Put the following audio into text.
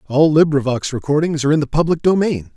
All LibriVox recordings are in the public domain.